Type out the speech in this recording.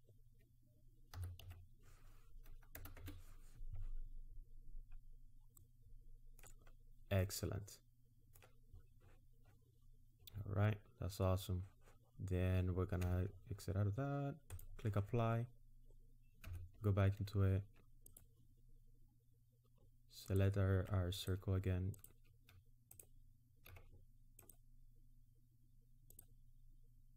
Excellent. All right, that's awesome. Then we're gonna exit out of that, click apply, go back into it, select our circle again,